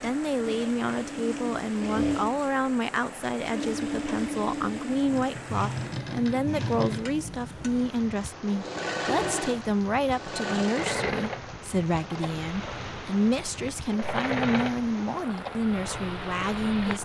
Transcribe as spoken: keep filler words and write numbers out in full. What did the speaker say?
Then they laid me on a table and marked all around my outside edges with a pencil on clean white cloth, and then the girls restuffed me and dressed me. "Let's take them right up to the nursery," said Raggedy Ann, "and Mistress can find them there in the morning." The nursery wagging his